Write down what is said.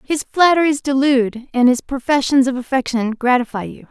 His flatteries delude, and his professions of affection gratify you.